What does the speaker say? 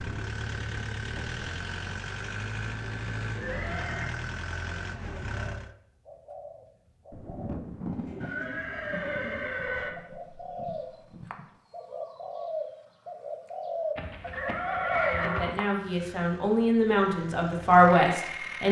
Now he is found only in the mountains of the far west,